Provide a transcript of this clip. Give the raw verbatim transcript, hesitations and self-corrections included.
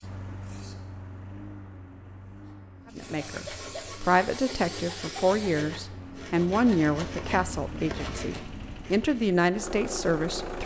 Maker, private detective for four years and one year with the Castle Agency. Entered the United States service